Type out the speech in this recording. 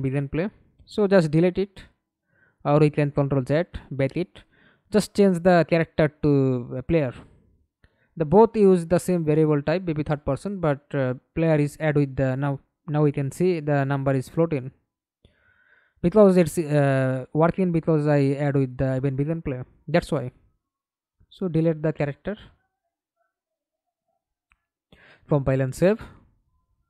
we can play. So just delete it, or we can Ctrl Z, back it. Just change the character to player. The both use the same variable type, maybe third person, but player is add with the now we can see the number is floating because it's working because I add with the event begin play. That's why. So delete the character, compile and save.